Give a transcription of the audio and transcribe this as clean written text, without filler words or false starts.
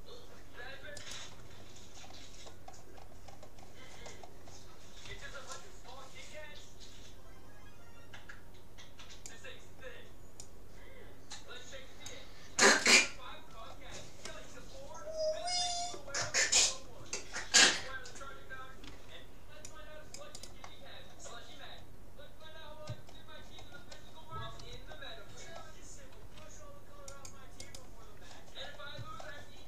(no speech)